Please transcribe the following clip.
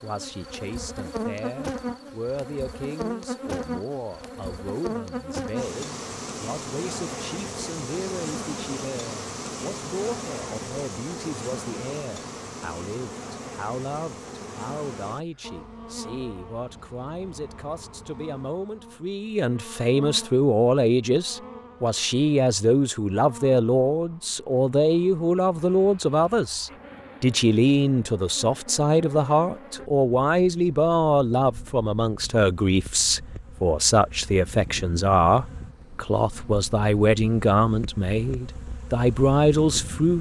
Was she chaste and fair, worthy of kings, or more a Roman's bed? What race of chiefs and heroes did she bear? What daughter of her beauties was the heir? How lived, how loved, how died she? See what crimes it costs to be a moment free and famous through all ages. Was she as those who love their lords, or they who love the lords of others? Did she lean to the soft side of the heart, or wisely bar love from amongst her griefs? For such the affections are. Cloth was thy wedding garment made, thy bridal's fruit